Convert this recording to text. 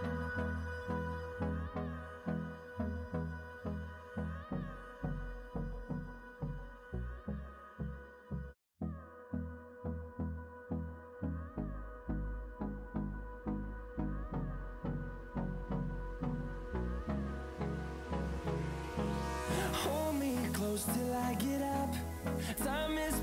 Close till I get up. Time is